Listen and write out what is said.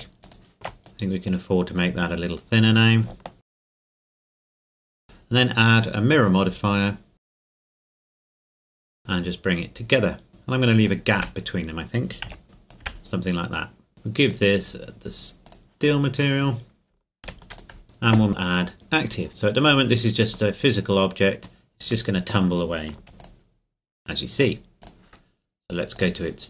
I think we can afford to make that a little thinner now. And then add a mirror modifier and just bring it together. And I'm going to leave a gap between them, I think. Something like that. We'll give this the steel material and we'll add active. So at the moment this is just a physical object. It's just going to tumble away, as you see. So let's go to its